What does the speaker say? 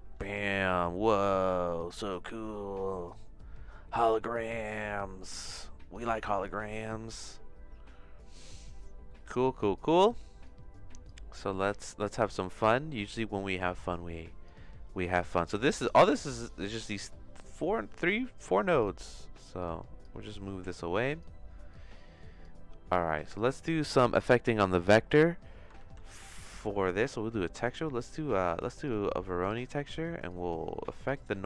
Bam. Whoa. So cool. Holograms. We like holograms. Cool, cool, cool. So let's have some fun. Usually when we have fun, we have fun. So this is all. This is just these four nodes. So we'll just move this away. All right. So let's do some affecting on the vector for this. So we'll do a texture. Let's do a Voronoi texture, and we'll affect the